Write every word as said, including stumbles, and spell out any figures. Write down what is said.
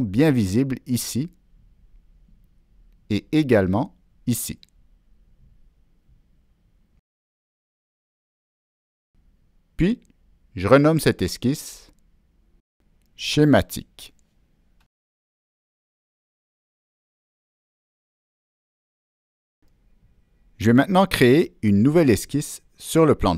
bien visible ici et également ici. Puis, je renomme cette esquisse schématique. Je vais maintenant créer une nouvelle esquisse sur le plan de